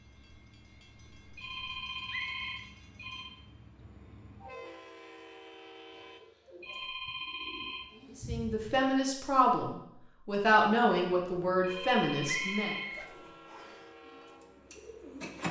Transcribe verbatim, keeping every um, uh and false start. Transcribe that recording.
The feminist problem without knowing what the word feminist meant.